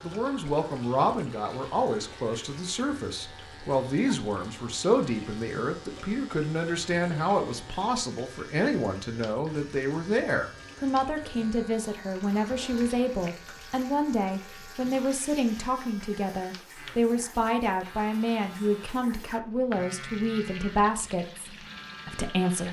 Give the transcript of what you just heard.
The worms Welcome Robin got were always close to the surface, while these worms were so deep in the earth that Peter couldn't understand how it was possible for anyone to know that they were there. Her mother came to visit her whenever she was able, and one day, when they were sitting talking together, they were spied out by a man who had come to cut willows to weave into baskets. I have to answer